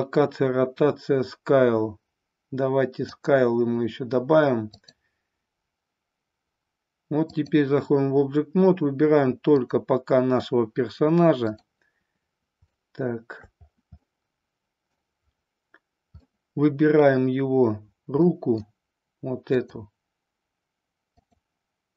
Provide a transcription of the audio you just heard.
Локация, ротация, скайл. Давайте скайл ему еще добавим. Вот теперь заходим в Object Mode, выбираем только пока нашего персонажа. Так. Выбираем его руку, вот эту.